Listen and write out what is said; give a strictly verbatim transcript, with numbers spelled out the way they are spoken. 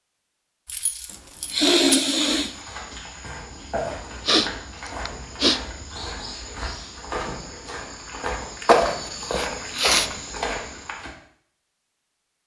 (no speech)